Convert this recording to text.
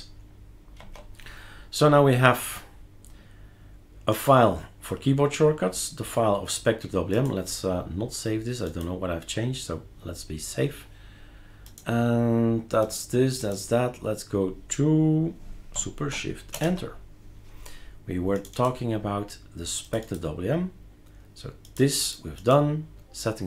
So now we have a file for keyboard shortcuts, the file of Spectre.wm. Let's not save this. I don't know what I've changed, so let's be safe. And that's this, that's that. Let's go to Super Shift Enter. We were talking about the Spectre.wm. So this we've done, settings